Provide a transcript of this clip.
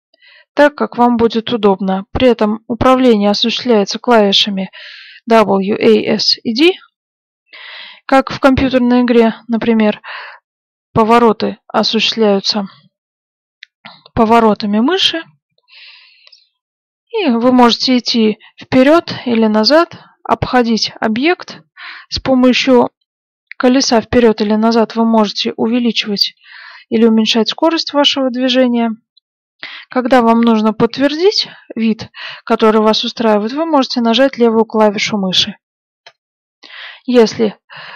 так, как вам будет удобно. При этом управление осуществляется клавишами W, A, S и D, как в компьютерной игре, например. Повороты осуществляются поворотами мыши. И вы можете идти вперед или назад, обходить объект. С помощью колеса вперед или назад вы можете увеличивать или уменьшать скорость вашего движения. Когда вам нужно подтвердить вид, который вас устраивает, вы можете нажать левую клавишу мыши. Если